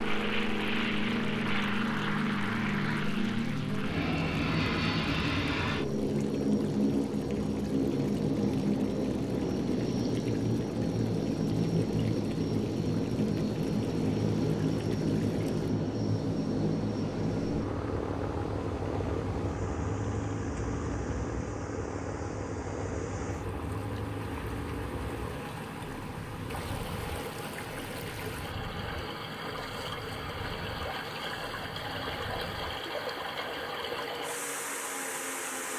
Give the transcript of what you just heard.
(no speech)